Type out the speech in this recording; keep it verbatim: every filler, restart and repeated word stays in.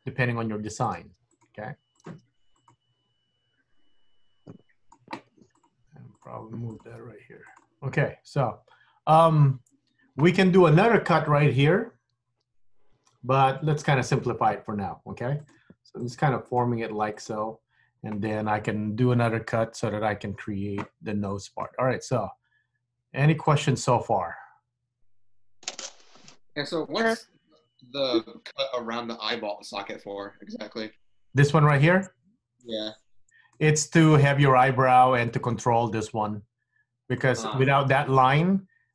depending on your design, okay? I'll probably move that right here. Okay, so um, we can do another cut right here, but let's kind of simplify it for now, okay? So I'm just kind of forming it like so, and then I can do another cut so that I can create the nose part. All right, so any questions so far? Yeah, so what's the cut around the eyeball socket for exactly? This one right here? Yeah. It's to have your eyebrow and to control this one, because uh, without that line,